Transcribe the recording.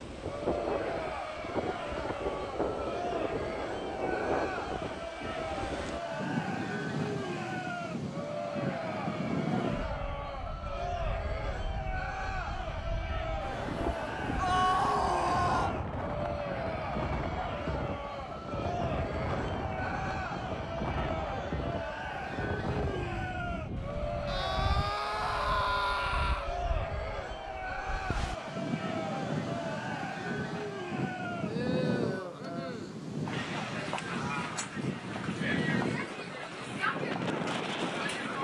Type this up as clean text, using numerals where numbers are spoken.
(no speech)